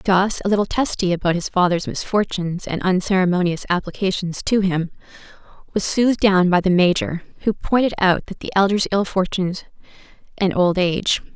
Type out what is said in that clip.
Thus, a little testy about his father's misfortunes and unceremonious applications to him, was soothed down by the Major, who pointed out that the elder's ill fortunes and old age